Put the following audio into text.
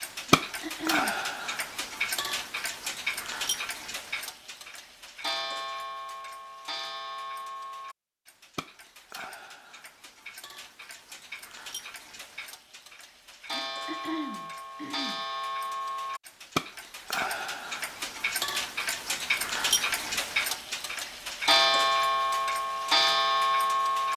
(no speech)